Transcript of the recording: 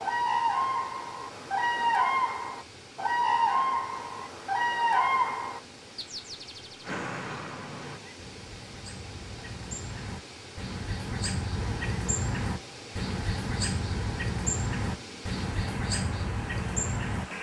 (no speech)